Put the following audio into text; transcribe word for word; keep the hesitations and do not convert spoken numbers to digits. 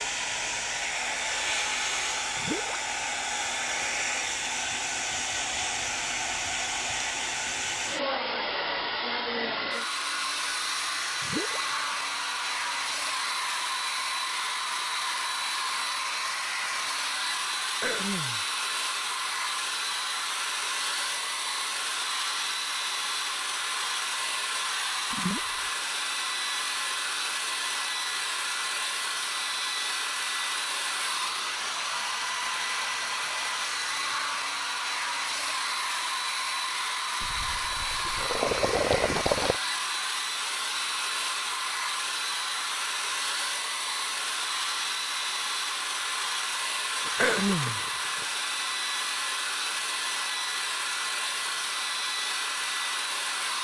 (no speech)